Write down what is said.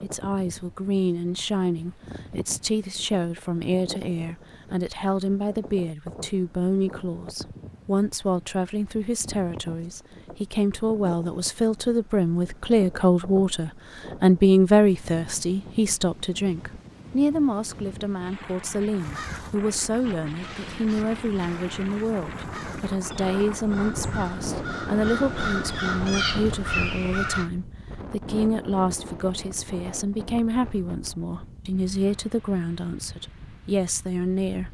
Its eyes were green and shining, its teeth showed from ear to ear, and it held him by the beard with 2 bony claws. Once, while travelling through his territories, he came to a well that was filled to the brim with clear cold water, and being very thirsty, he stopped to drink. Near the mosque lived a man called Salim, who was so learned that he knew every language in the world. But as days and months passed, and the little prince grew more beautiful all the time, the king at last forgot his fears and became happy once more. Putting his ear to the ground, answered, "Yes, they are near."